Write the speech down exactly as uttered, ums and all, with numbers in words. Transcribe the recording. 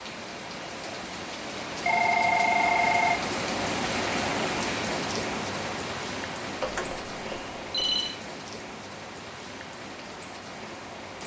(no speech)